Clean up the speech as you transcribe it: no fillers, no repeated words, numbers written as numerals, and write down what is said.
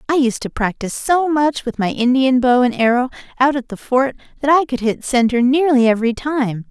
I used to practice so much with my Indian bow and arrow out at the fort that I could hit center nearly every time.